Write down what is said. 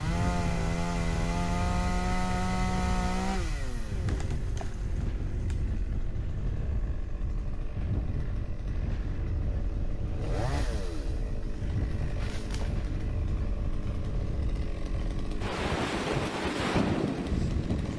(no speech)